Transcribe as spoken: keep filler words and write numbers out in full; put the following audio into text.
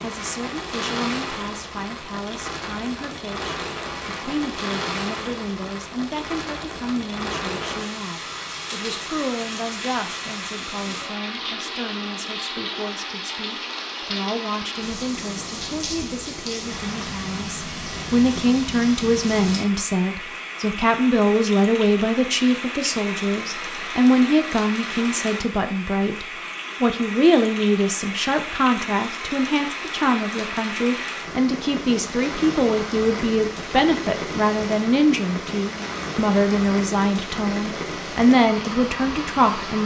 As a certain fisherwoman passed by a palace drying her fish, the queen appeared at one of the windows and beckoned her to come near and show what she had. "It was cruel and unjust," answered Polychrome, as sternly as her sweet voice could speak. They all watched him with interest until he had disappeared within the palace, when the king turned to his men and said: So Cap'n Bill was led away by the chief of the soldiers, and when he had gone the king said to Button Bright: "What you really need is some sharp contrast to enhance the charm of your country, and to keep these three people with you would be a benefit rather than an injury to you," muttered in a resigned tone, and then it would turn to Trot and